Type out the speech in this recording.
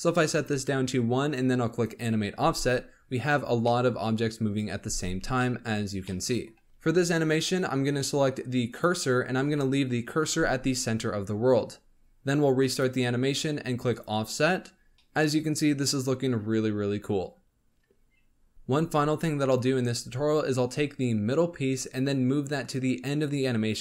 So if I set this down to 1 and then I'll click animate offset, we have a lot of objects moving at the same time, as you can see. For this animation, I'm going to select the cursor and I'm going to leave the cursor at the center of the world. Then we'll restart the animation and click offset. As you can see, this is looking really cool. One final thing that I'll do in this tutorial is I'll take the middle piece and then move that to the end of the animation